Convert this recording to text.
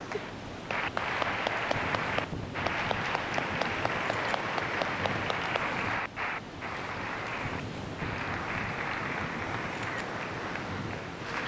(no speech)